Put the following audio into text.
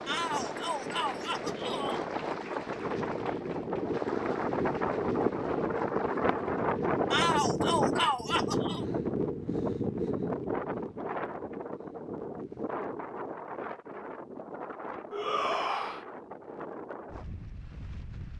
(no speech)